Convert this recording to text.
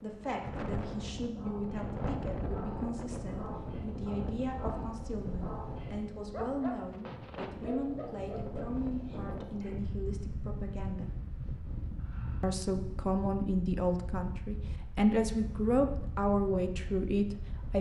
The fact that he should be without the ticket would be consistent with the idea of concealment, and it was well known that women played a prominent part in the nihilistic propaganda. Are so common in the old country, and as we groped our way through it,